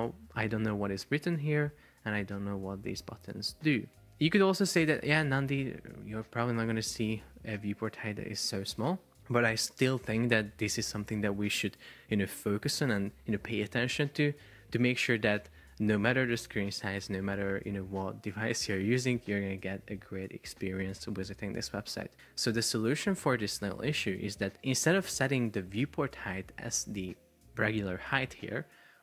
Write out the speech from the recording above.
I don't know what is written here, and I don't know what these buttons do. You could also say that, yeah, Nandi, you're probably not going to see a viewport height that is so small, but I still think that this is something that we should, focus on and, pay attention to make sure that no matter the screen size, no matter, what device you're using, you're going to get a great experience visiting this website. So the solution for this little issue is that instead of setting the viewport height as the regular height here,